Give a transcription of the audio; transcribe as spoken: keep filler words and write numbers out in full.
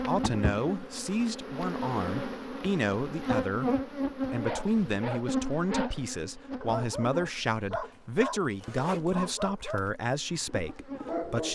Autonoe seized one arm, Ino the other, and between them he was torn to pieces, while his mother shouted, "Victory!" God would have stopped her as she spake, but she